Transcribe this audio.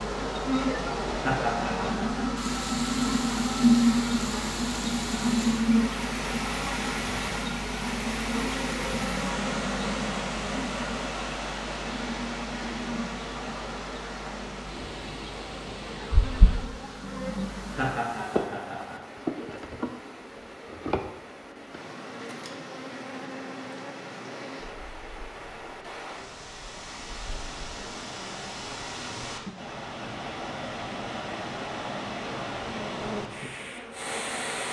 (no speech)